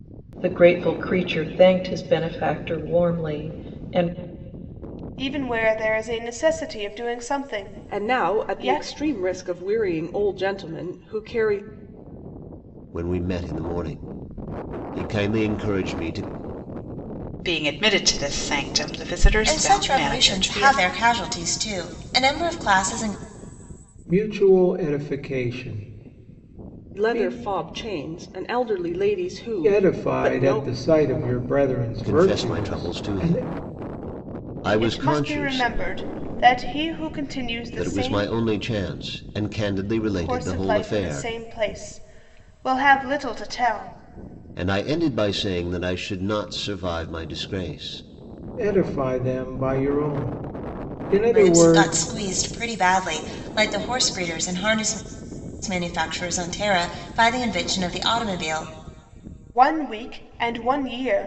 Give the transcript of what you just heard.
The grateful creature thanked his benefactor warmly, and even where there is a necessity of doing something. And now, at the extreme risk of wearying old gentlemen who carry... When we met in the morning, he kindly encouraged me to... Being admitted to this sanctum, the visitors and found such revolutions have their casualties too. A number of classes and... Mutual edification. Leather fob chains, and elderly ladies who... Edified at the sight of your brethren's virtues. Confess my troubles to him. I was conscious... It must be remembered that he who continues the same... That it was my only chance, and candidly related the whole affair. In the same place, will have little to tell. And I ended by saying that I should not survive my disgrace. Edify them by your own. In other words... got squeezed pretty badly, like the horse breeders and harness manufacturers on Terra by the invention of the automobile. 1 week and 1 year